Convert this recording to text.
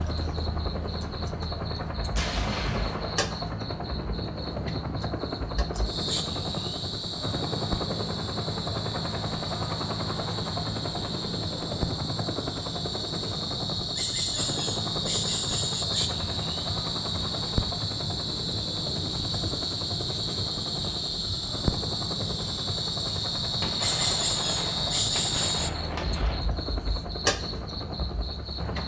(no speech)